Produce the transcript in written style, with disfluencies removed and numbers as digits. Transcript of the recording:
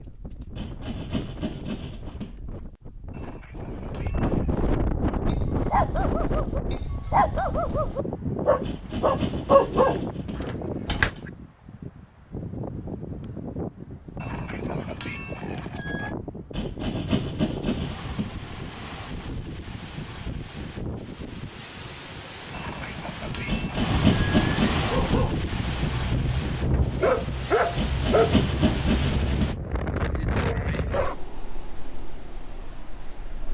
(no speech)